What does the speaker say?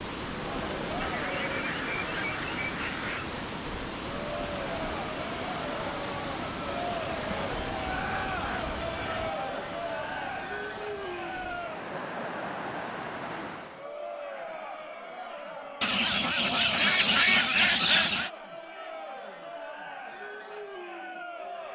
(no speech)